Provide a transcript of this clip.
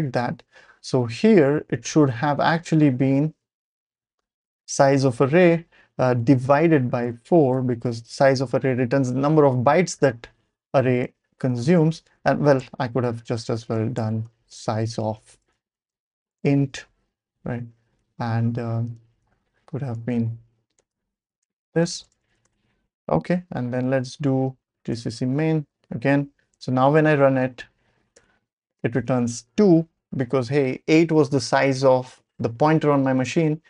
that. So here it should have actually been size of array divided by 4, because size of array returns the number of bytes that array consumes. And well, I could have just as well done size of int, right? And could have been this. Okay, and then let's do GCC main again. So now when I run it, it returns 2, because hey, 8 was the size of the pointer on my machine,